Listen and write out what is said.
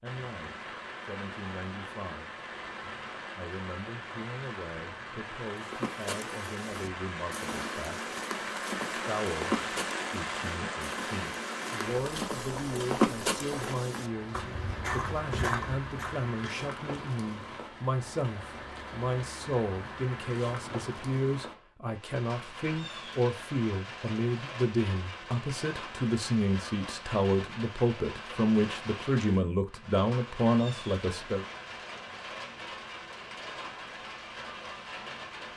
and life, 1795. I remember hearing a way proposed to add as another remarkable fact, Scowl 1818. Lord of the years has filled my ears, the clashing and the clamor shut me in. Myself, my soul in chaos disappears. I cannot think or feel amid the din. Opposite to the singing seats towered the pulpit, from which the clergyman looked down upon us like a spectre.